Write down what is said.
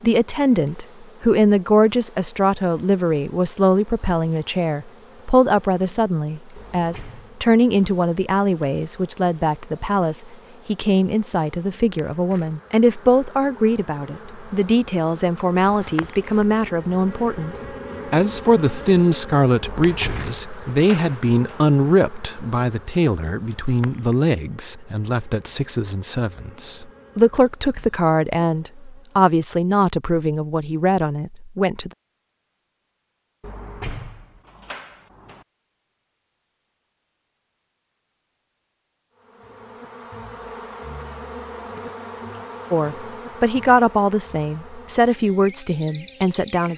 The attendant, who in the gorgeous Estrato livery was slowly propelling the chair, pulled up rather suddenly, as, turning into one of the alleyways which led back to the palace, he came in sight of the figure of a woman. And if both are agreed about it, the details and formalities become a matter of no importance. As for the thin scarlet breeches, they had been unripped by the tailor between the legs and left at 6s and 7s. The clerk took the card and, obviously not approving of what he read on it, went to the door. But he got up all the same, said a few words to him, and sat down